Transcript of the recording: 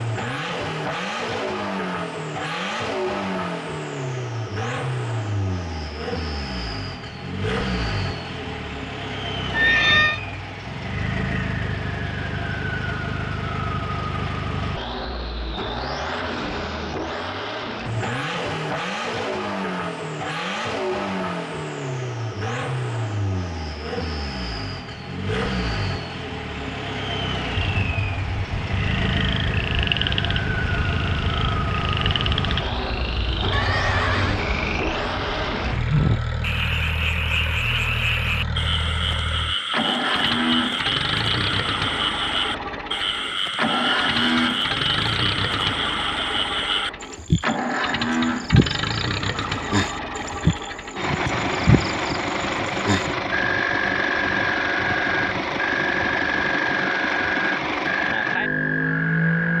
(no speech)